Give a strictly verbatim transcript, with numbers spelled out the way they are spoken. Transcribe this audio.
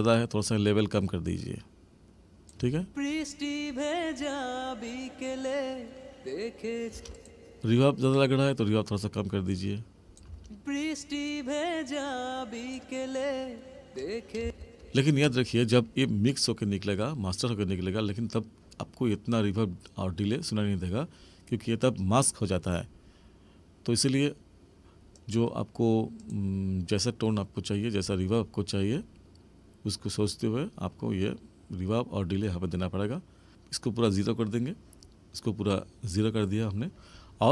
ज़्यादा है, थोड़ा सा लेवल कम कर दीजिए, ठीक है। रिवर्ब ज़्यादा लग रहा है तो रिवर्ब थोड़ा सा कम कर दीजिए। लेकिन याद रखिए जब ये मिक्स होकर निकलेगा, मास्टर होकर निकलेगा, लेकिन तब आपको इतना रिवर्ब और डिले सुनाई नहीं देगा क्योंकि ये तब मास्क हो जाता है। तो इसीलिए जो आपको जैसा टोन आपको चाहिए, जैसा रिवर्ब आपको चाहिए, उसको सोचते हुए आपको ये रिवर्ब और डिले यहाँ पर देना पड़ेगा। इसको पूरा ज़ीरो कर देंगे, इसको पूरा ज़ीरो कर दिया हमने।